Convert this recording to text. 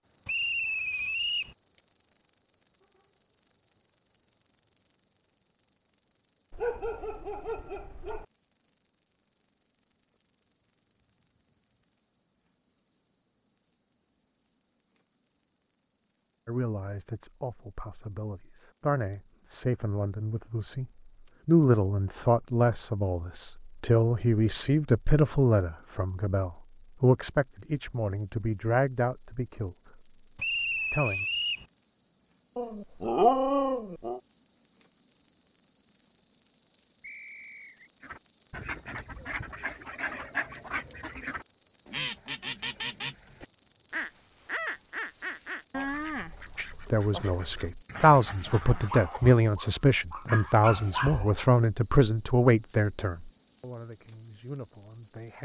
I realized its awful possibilities. Darnay, safe in London with Lucy, knew little and thought less of all this, till he received a pitiful letter from Gabelle, who expected each morning to be dragged out to be killed, telling there was no escape. Thousands were put to death merely on suspicion, and thousands more were thrown into prison to await their turn. One of the king's uniforms they